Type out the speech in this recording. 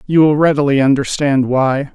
You will readily understand why.